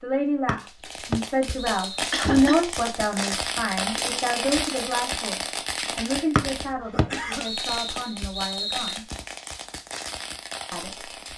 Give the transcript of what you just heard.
The lady laughed, and said to Ralph, Who knoweth what thou mayst find, if thou go to the Black Horse, and look into the saddle which I saw upon him a while agone?